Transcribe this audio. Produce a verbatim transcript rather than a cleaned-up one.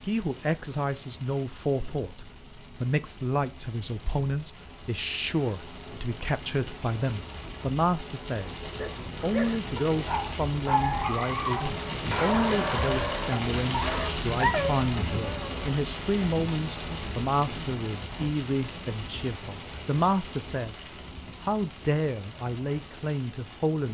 He who exercises no forethought, but makes light of his opponents, is sure to be captured by them. The Master said that only to those fumbling do I open, only to those stammering do I find the word. In his free moments, the Master is easy and cheerful. The Master said, "How dare I lay claim to holiness